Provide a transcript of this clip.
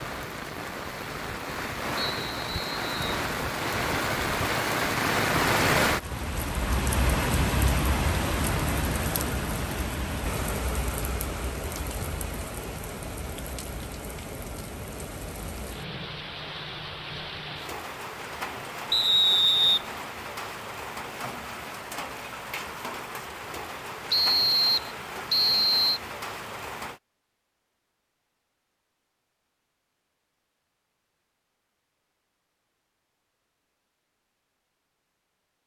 (no speech)